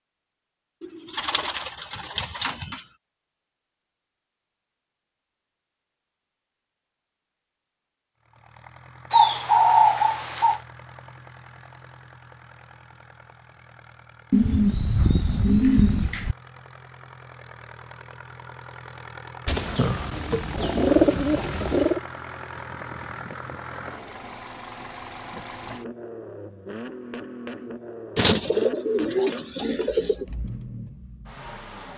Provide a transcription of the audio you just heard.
(no speech)